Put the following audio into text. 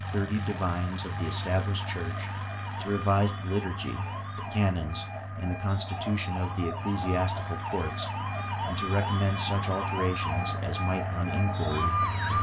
30 divines of the established church, to revise the liturgy, the canons, and the constitution of the ecclesiastical courts, and to recommend such alterations as might on inquiry